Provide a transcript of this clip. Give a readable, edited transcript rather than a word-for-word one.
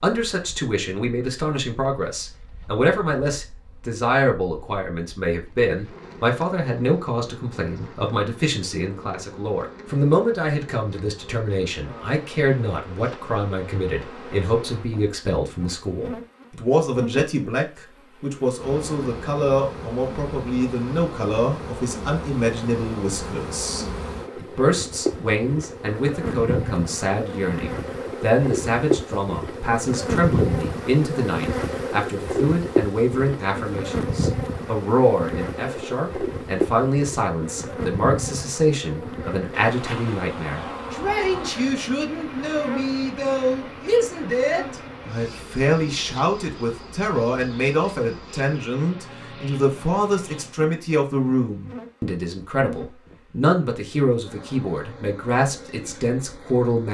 Under such tuition, we made astonishing progress, and whatever my less desirable acquirements may have been, my father had no cause to complain of my deficiency in classic lore. From the moment I had come to this determination, I cared not what crime I committed, in hopes of being expelled from the school. It was of a jetty black, which was also the color, or more probably the no color, of his unimaginable whiskers. It bursts, wanes, and with the coda comes sad yearning. Then the savage drama passes tremblingly into the night, after fluid and wavering affirmations, a roar in F sharp, and finally a silence that marks the cessation of an agitating nightmare. Strange you shouldn't know me, though, isn't it? I fairly shouted with terror and made off at a tangent into the farthest extremity of the room. It is incredible. None but the heroes of the keyboard may grasp its dense chordal